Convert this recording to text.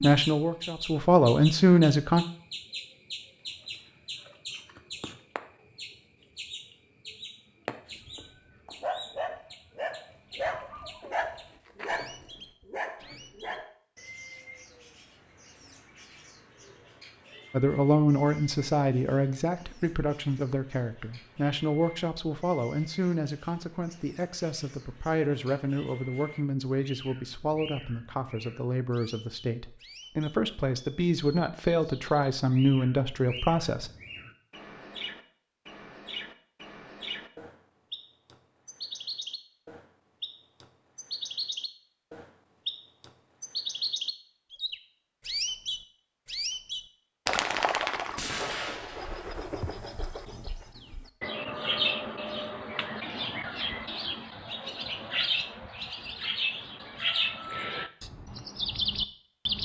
National workshops will follow, and soon as a whether alone or in society, are exact reproductions of their character. National workshops will follow, and soon, as a consequence, the excess of the proprietor's revenue over the workingmen's wages will be swallowed up in the coffers of the laborers of the state. In the first place, the bees would not fail to try some new industrial process.